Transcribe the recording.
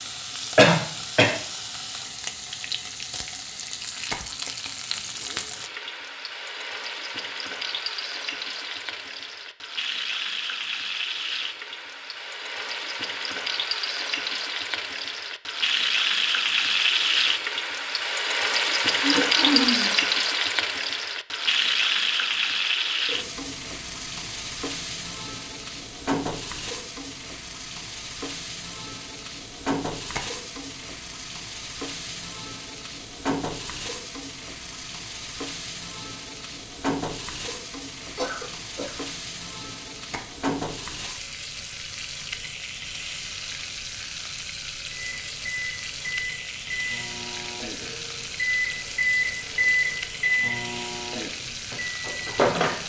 (no speech)